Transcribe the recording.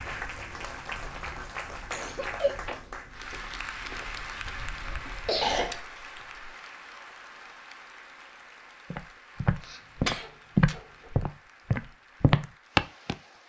(no speech)